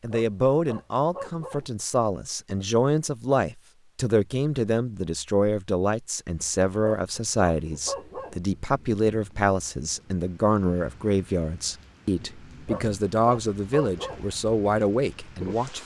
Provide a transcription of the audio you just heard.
And they abode in all comfort and solace and joyance of life, till there came to them the destroyer of delights and severer of societies, the depopulator of palaces and the garnerer of graveyards. 8. Because the dogs of the village were so wide awake and watchful